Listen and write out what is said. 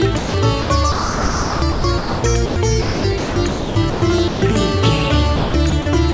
(no speech)